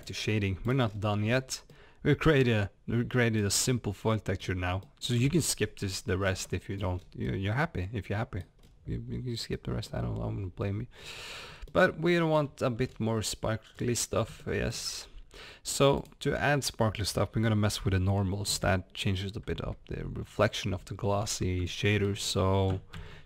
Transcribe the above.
to shading. We're not done yet. We've created a simple foil texture now, so you can skip the rest if you don't. You're happy. If you're happy, you skip the rest. I don't blame you. But we want a bit more sparkly stuff. Yes. So to add sparkly stuff, we're gonna mess with the normals. That changes a bit of the reflection of the glossy shaders. So